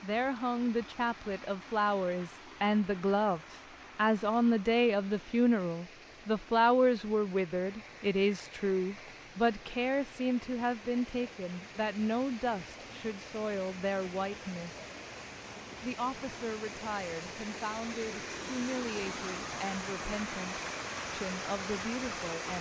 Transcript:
There hung the chaplet of flowers and the glove, as on the day of the funeral. The flowers were withered, it is true, but care seemed to have been taken that no dust should soil their whiteness. The officer retired, confounded, humiliated, and repentant of the beautiful